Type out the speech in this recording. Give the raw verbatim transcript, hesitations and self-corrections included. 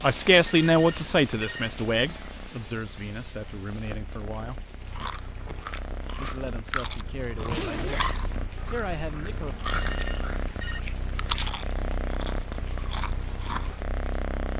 I scarcely know what to say to this, Mister Wegg, observes Venus after ruminating for a while. Just let himself be carried away by this. Here I had Nicola.